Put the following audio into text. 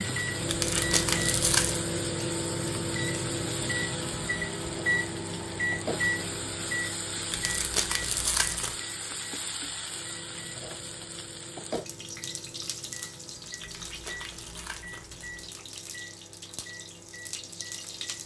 (no speech)